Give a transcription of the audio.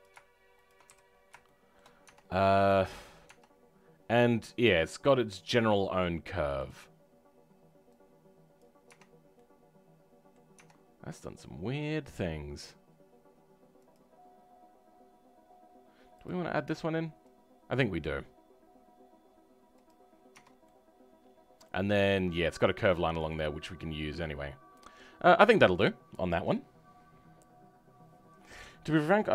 And yeah, it's got its general own curve. That's done some weird things. Do we want to add this one in? I think we do. And then, yeah, it's got a curved line along there, which we can use anyway. I think that'll do on that one. To be frank,